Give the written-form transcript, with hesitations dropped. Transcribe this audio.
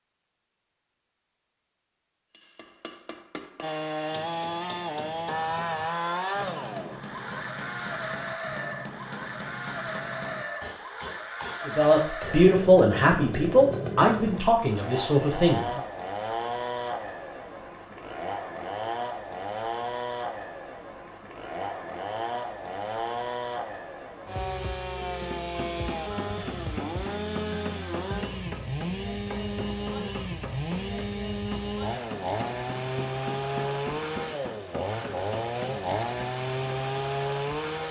Develop beautiful and happy people? I've been talking of this sort of thing.